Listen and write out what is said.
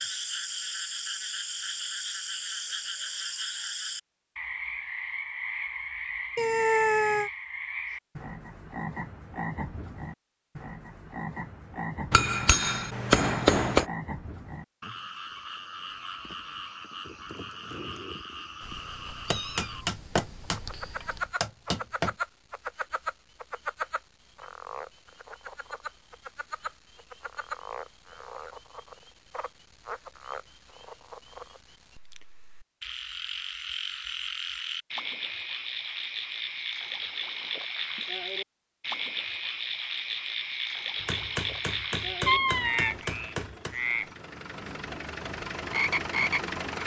(no speech)